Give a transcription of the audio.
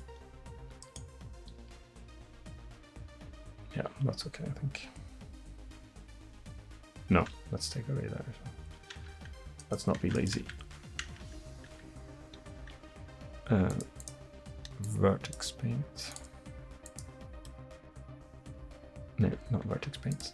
Yeah, that's okay, I think. No, let's take away that. Let's not be lazy. Vertex paint. No, not vertex paint.